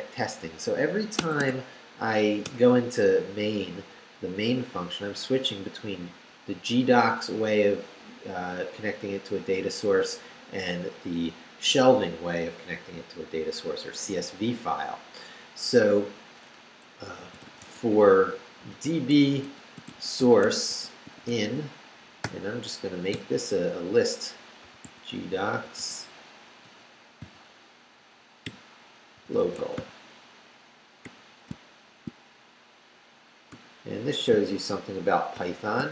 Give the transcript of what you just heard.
testing. So every time I go into main, the main function, I'm switching between the GDocs way of connecting it to a data source and the shelving way of connecting it to a data source or CSV file. So for DB source in, and I'm just going to make this a list, GDocs local. And this shows you something about Python.